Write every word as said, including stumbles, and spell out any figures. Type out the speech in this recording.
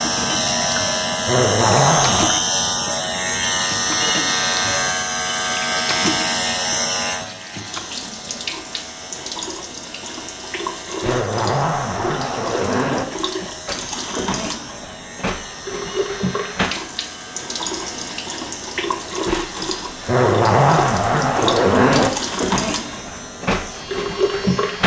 (no speech)